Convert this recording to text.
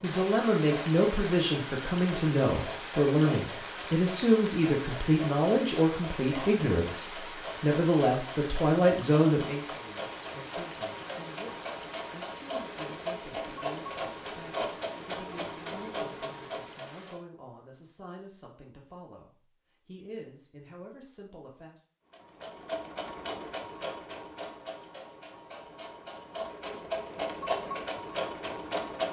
The dilemma makes no provision for coming to know, for learning. It assumes either complete knowledge or complete ignorance. Nevertheless, the twilight zone of inquiry or thinking exists as soon as the thinker begins to expect or to begin to know something which is now going on as a sign of something to follow. He is, in however simple a fashion,